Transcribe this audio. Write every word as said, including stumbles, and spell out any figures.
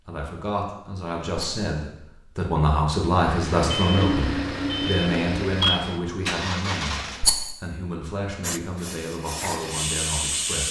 And I forgot, as I have just said, that when the house of life is thus thrown open, there may enter in that for which we have no name, and human flesh may become the veil of a horror one dare not express.